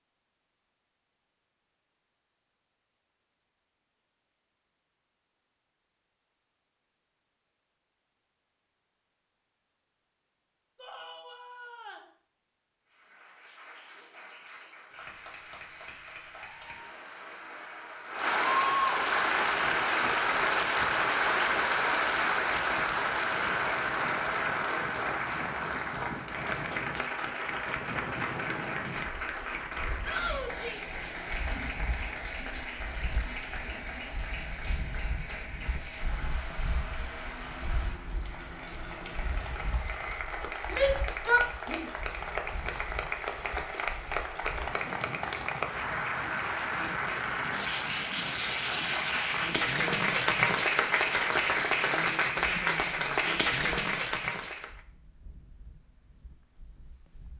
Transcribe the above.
(no speech)